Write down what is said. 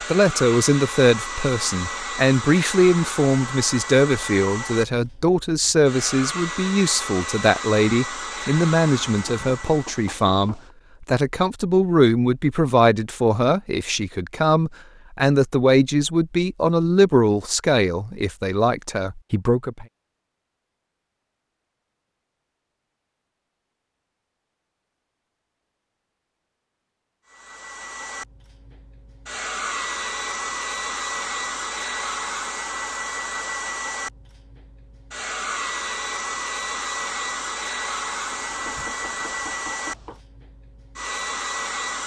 The letter was in the third person, and briefly informed Mrs. Durbeyfield that her daughter's services would be useful to that lady in the management of her poultry farm, that a comfortable room would be provided for her if she could come, and that the wages would be on a liberal scale if they liked her. He broke a